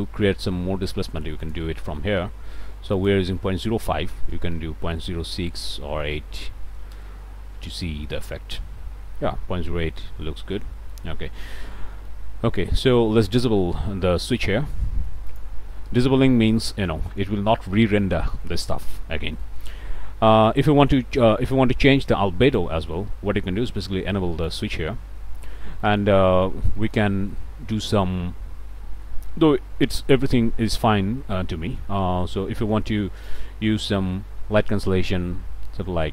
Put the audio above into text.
To create some more displacement, you can do it from here. So we are using 0.05. You can do 0.06 or 8 to see the effect. Yeah, 0.08 looks good. Okay, so let's disable the switch here. Disabling means, you know, it will not re-render this stuff again. If you want to change the albedo as well, what you can do is basically enable the switch here, and we can do some, though everything is fine to me. So if you want to use some light cancellation, something like